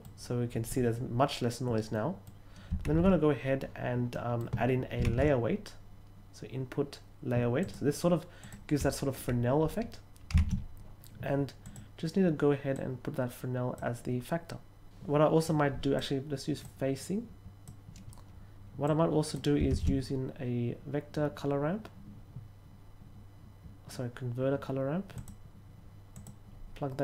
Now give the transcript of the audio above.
So we can see there's much less noise now. Then we're going to go ahead and add in a layer weight. So input layer weight. So this sort of gives that sort of Fresnel effect. And just need to go ahead and put that Fresnel as the factor. What I also might do, actually, let's use facing. What I might also do is using a vector color ramp. Sorry, converter color ramp.